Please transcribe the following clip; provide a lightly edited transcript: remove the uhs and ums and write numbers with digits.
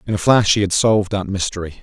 In a flash he had solved that mystery.